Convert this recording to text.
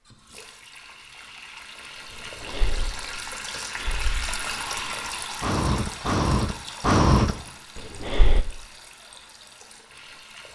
(no speech)